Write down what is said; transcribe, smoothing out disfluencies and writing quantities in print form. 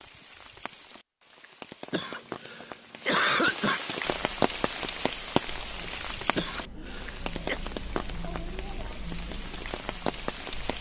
(no speech)